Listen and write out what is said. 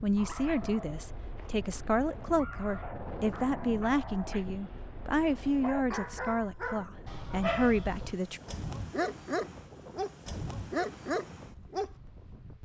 When you see her do this, take a scarlet cloak, or, if that be lacking to you, buy a few yards of scarlet cloth, and hurry back to the tree.